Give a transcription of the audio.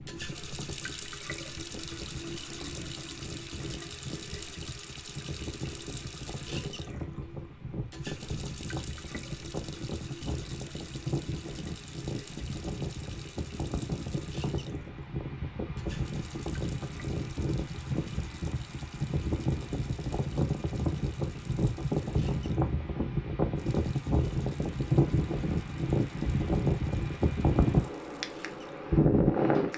(no speech)